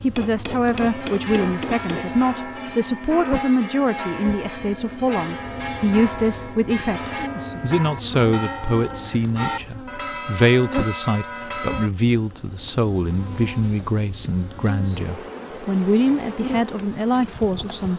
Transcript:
He possessed, however, which Willem II had not, the support of a majority in the Estates of Holland. He used this with effect. Is it not so that poets see nature, veiled to the sight, but revealed to the soul in visionary grace and grandeur? When William, at the head of an allied force of some